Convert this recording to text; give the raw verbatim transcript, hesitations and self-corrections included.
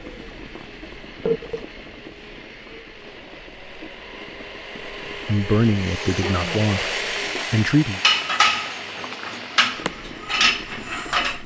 and burning what they did not want, entreaty.